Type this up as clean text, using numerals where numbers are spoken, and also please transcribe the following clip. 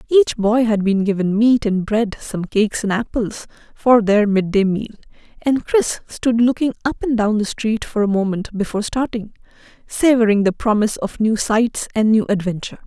Each boy had been given meat and bread, some cakes and apples for their midday meal, and Chris stood looking up and down the street for a moment before starting, savoring the promise of new sights and new adventure.